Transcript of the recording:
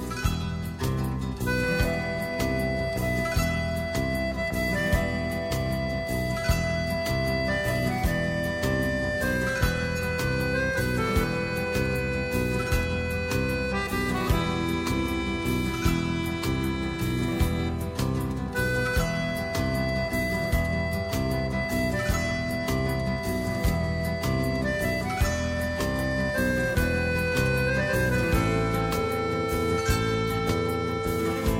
(no speech)